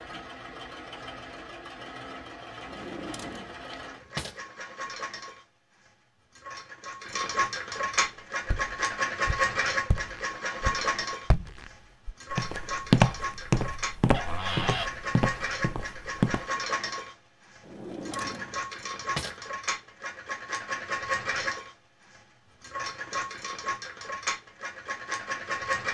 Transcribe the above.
(no speech)